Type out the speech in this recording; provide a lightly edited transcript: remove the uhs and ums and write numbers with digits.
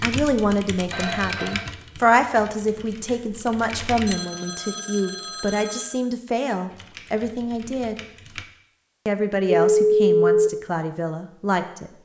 I really wanted to make them happy, for I felt as if we'd taken so much from them when we took you, but I just seemed to fail, everything I did. Everybody else who came once to Cloudy Villa liked it.